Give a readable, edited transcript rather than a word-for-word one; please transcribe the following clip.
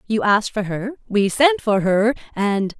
You asked for her, we sent for her, and